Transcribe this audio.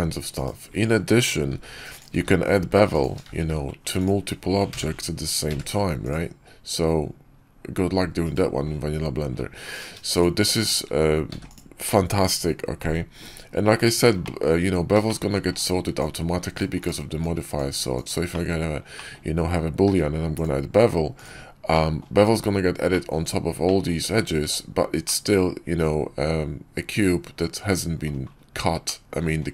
kinds of stuff. In addition, you can add bevel, you know, to multiple objects at the same time, right? So good luck doing that one in Vanilla Blender. So this is fantastic, okay? And like I said, you know, bevel's gonna get sorted automatically because of the modifier sort. So if I gotta, you know, have a boolean and I'm gonna add bevel, bevel's gonna get added on top of all these edges, but it's still, you know, a cube that hasn't been cut. I mean,